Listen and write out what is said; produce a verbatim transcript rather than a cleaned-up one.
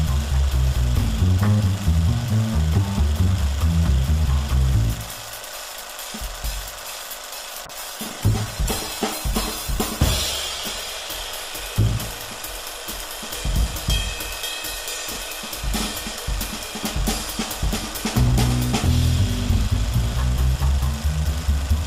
(no speech)